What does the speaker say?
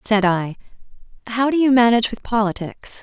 said I. "How do you manage with politics?"